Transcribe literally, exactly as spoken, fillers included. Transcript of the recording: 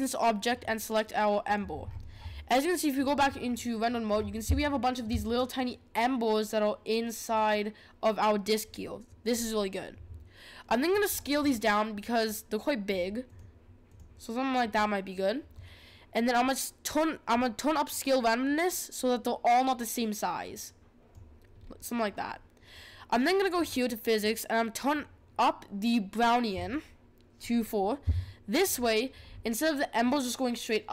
this object and select our emboar. As you can see, if you go back into render mode, you can see we have a bunch of these little tiny emboars that are inside of our disk heel. This is really good. I'm then going to scale these down because they're quite big. So something like that might be good. And then I'm going to turn, I'm going to turn up scale randomness so that they're all not the same size. Something like that. I'm then going to go here to physics and I'm turn up the Brownian to four. This way, instead of the emboars just going straight